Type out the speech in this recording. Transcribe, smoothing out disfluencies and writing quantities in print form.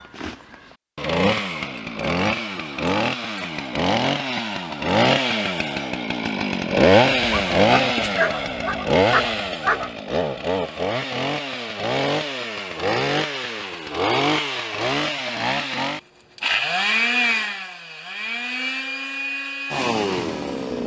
(no speech)